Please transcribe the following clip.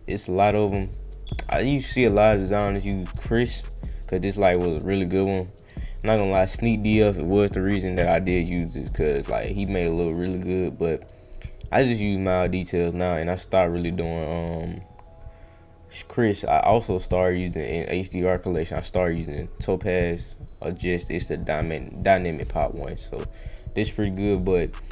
It's a lot of them. You see a lot of designers use crisp, because this like was a really good one. I'm not gonna lie, Sneak DF, it was the reason that I did use this, because like he made it look really good. But I just use mild details now, and I started really doing crisp. I also started using in HDR collection. I started using Topaz Adjust. It's the dynamic pop one, so this pretty good. But